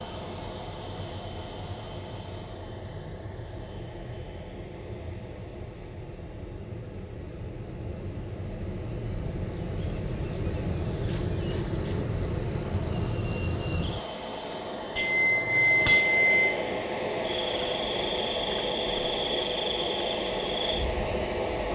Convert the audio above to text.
(no speech)